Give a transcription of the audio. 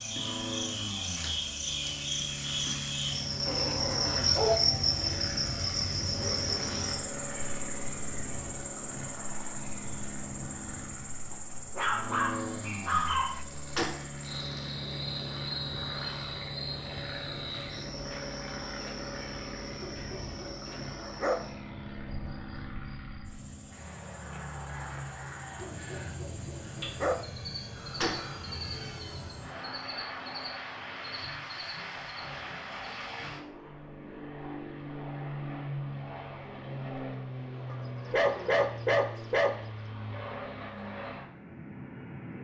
(no speech)